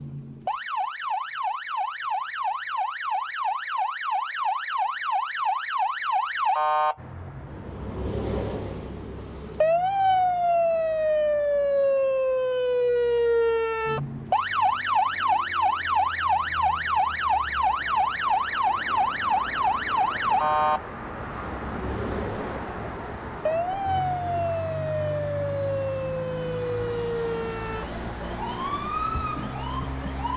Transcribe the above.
(no speech)